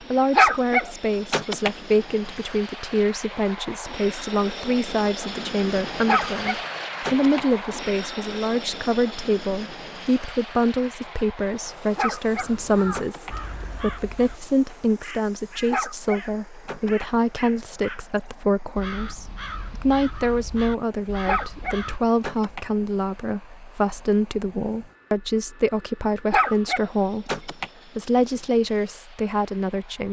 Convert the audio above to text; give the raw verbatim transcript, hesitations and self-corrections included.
A large square of space was left vacant between the tiers of benches placed along three sides of the chamber and the throne. In the middle of the space was a large covered table, heaped with bundles of papers, registers, and summonses, with magnificent inkstands of chased silver, and with high candlesticks at the four corners. At night there was no other light than twelve half candelabra fastened to the wall. Judges, they occupied Westminster Hall. As legislators, they had another chamber.